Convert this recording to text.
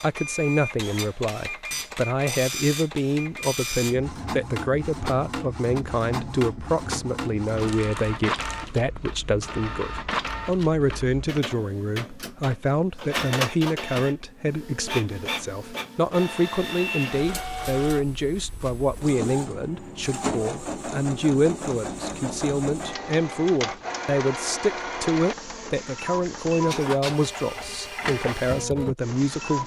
I could say nothing in reply, but I have ever been of opinion that the greater part of mankind do approximately know where they get that which does them good. On my return to the drawing room, I found that the Mahina current had expended itself. Not unfrequently, indeed, they were induced by what we in England should call undue influence, concealment and fraud. They would stick to it that the current coin of the realm was dross, in comparison with the musical